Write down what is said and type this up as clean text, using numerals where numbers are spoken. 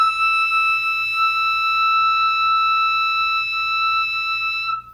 (no speech)